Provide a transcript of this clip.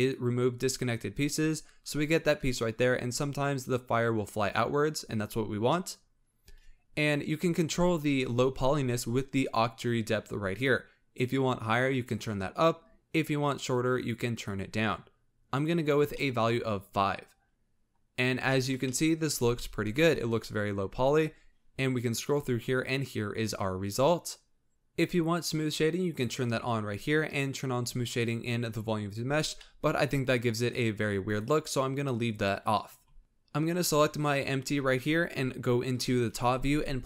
it removed disconnected pieces. So we get that piece right there, and sometimes the fire will fly outwards, and that's what we want. And you can control the low polyness with the Octree depth right here. If you want higher, you can turn that up. If you want shorter, you can turn it down. I'm going to go with a value of 5. And as you can see, this looks pretty good. It looks very low poly, and we can scroll through here, and here is our result. If you want smooth shading, you can turn that on right here and turn on smooth shading in the volume to mesh, but I think that gives it a very weird look, so I'm going to leave that off. I'm going to select my empty right here and go into the top view and